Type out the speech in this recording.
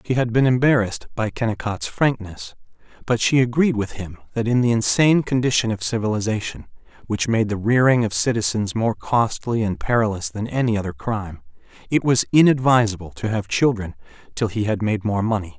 He had been embarrassed by Kennicott's frankness, but she agreed with him that in the insane condition of civilization, which made the rearing of citizens more costly and perilous than any other crime, it was inadvisable to have children till he had made more money.